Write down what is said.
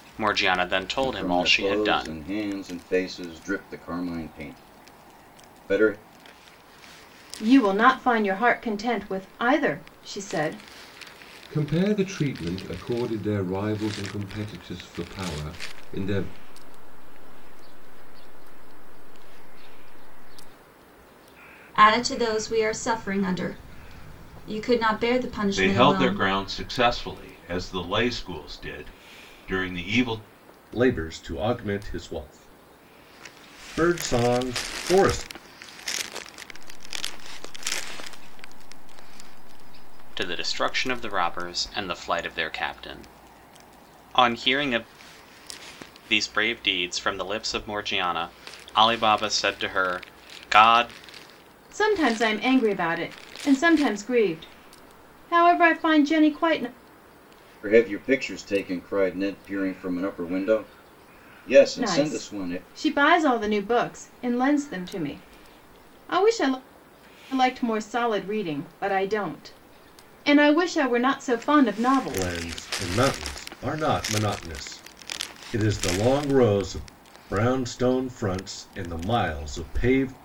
Morgiana then told him all she had done. And hands and faces dripped the carmine paint. Better? You will not find your heart content with either, she said. Compare the treatment accorded their rivals and competitors for power in their... Added to those we are suffering under. You could not bear the punishment alone. They held their ground successfully, as the lay schools did, during the evil labors to augment his wealth. Bird songs, forest. To the destruction of the robbers and the flight of their captain. On hearing of these brave deeds from the lips of Morgiana, Ali Baba said to her, God, sometimes I am angry about it, and sometimes grieved. However, I find Jenny quite... Or have your pictures taken, cried Ned, peering from an upper window. Yes, and nice. Send us one. She buys all the new books and lends them to me. I wish I liked more solid reading, but I don't. And I wish I were not so fond of novels. Lands and mountains are not monotonous. It is the long rows of brownstone fronts and the miles of paved